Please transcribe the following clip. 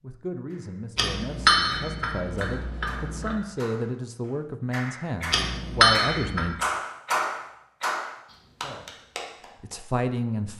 With good reason, Mr. Onevsky testifies of it that some say that it is the work of man's hands, while others may. It's fighting and